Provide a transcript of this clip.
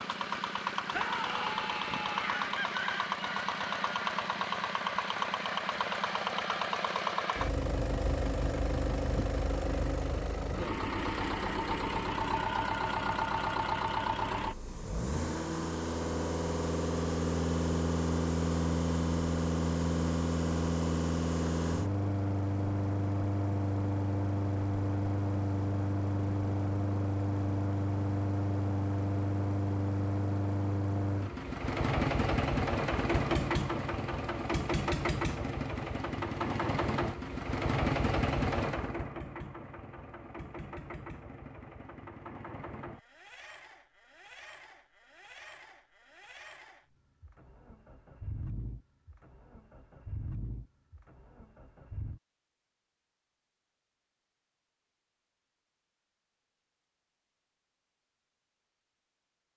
(no speech)